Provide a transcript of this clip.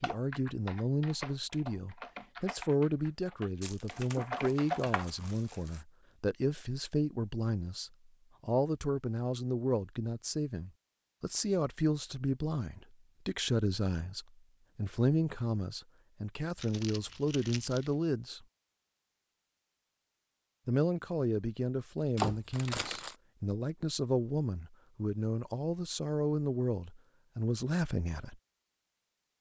he argued in the loneliness of his studio, henceforward to be decorated with a film of gray gauze in one corner, that if his fate were blindness, all the Torpenhows in the world could not save him. "Let's see how it feels to be blind." Dick shut his eyes, and flaming commas and Catherine wheels floated inside the lids. The Melancolia began to flame on the canvas in the likeness of a woman who had known all the sorrow in the world and was laughing at it.